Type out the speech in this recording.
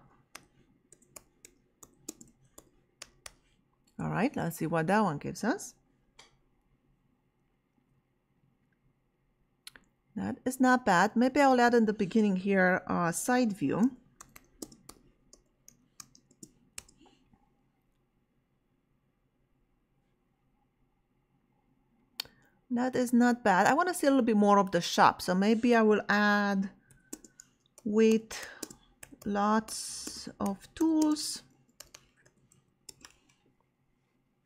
All right, let's see what that one gives us. That is not bad. Maybe I'll add in the beginning here side view. That is not bad. I want to see a little bit more of the shop. So maybe I will add with lots of tools.